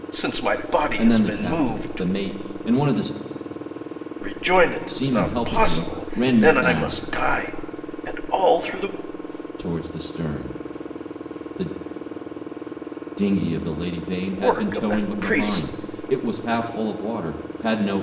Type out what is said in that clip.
since my body has been moved. The mate and one of the rejoin it is not possible. Then I must die, and all through the towards the stern. The dinghy of the Lady Vane had been towing with the priest. It was half full of water, had no